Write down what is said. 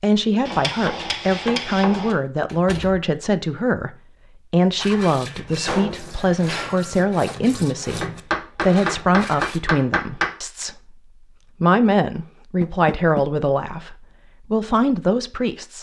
and she had by heart every kind word that Lord George had said to her, and she loved the sweet, pleasant, Corsair-like intimacy that had sprung up between them. "My men," replied Harold with a laugh, "will find those priests